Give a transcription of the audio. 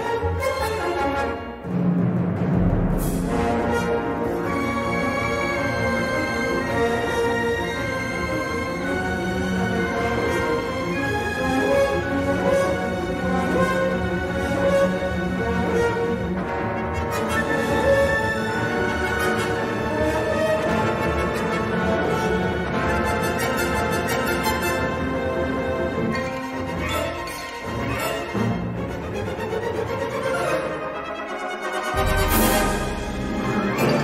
(no speech)